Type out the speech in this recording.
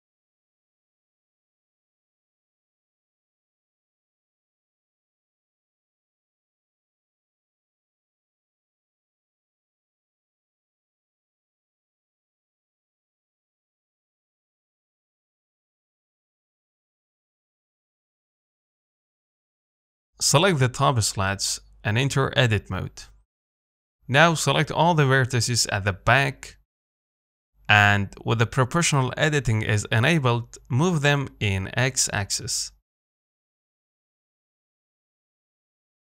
Select the top slats and enter edit mode. Now select all the vertices at the back, and with the proportional editing is enabled, move them in X-axis.